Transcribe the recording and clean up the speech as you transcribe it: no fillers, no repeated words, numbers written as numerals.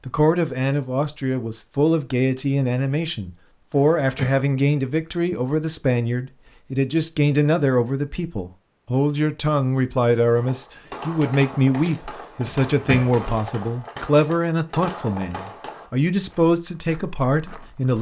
The court of Anne of Austria was full of gaiety and animation, for, after having gained a victory over the Spaniard, it had just gained another over the people. "Hold your tongue," replied Aramis. "You would make me weep, if such a thing were possible. Clever and a thoughtful man. Are you disposed to take a part in a